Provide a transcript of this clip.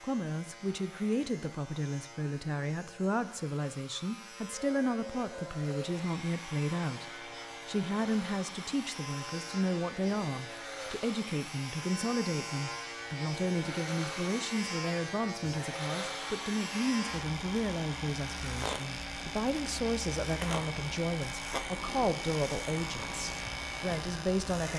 Commerce, which had created the propertyless proletariat throughout civilization, had still another part to play which is not yet played out. She had and has to teach the workers to know what they are, to educate them, to consolidate them, and not only to give them inspirations for their advancement as a class, but to make means for them to realize those aspirations. The guiding sources of economic enjoyment are called durable agents. Rent is based on economic